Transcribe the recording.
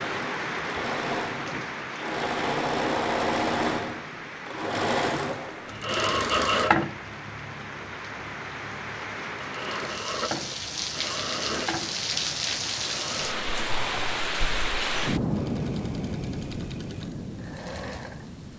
(no speech)